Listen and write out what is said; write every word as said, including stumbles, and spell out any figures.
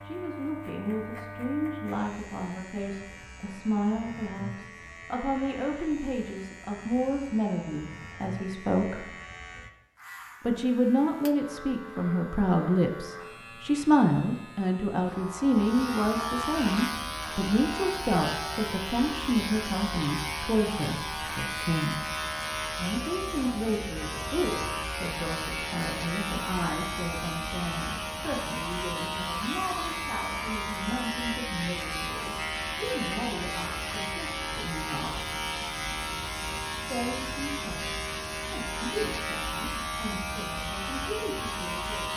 She was looking with a strange light upon her face, a smile perhaps, upon the open pages of Moore's Melodies as he spoke. But she would not let it speak from her proud lips. She smiled, and to outward seeming was the same, but Rachel felt that the fashion of her countenance towards her was changed. "I think these razors are good," said Dorothy quietly, her eyes still unshine. "Certainly you will have a marvelous house in the mountains of Millville. You know what I suggest to you now." "Thank you, sir. Thank you, sir.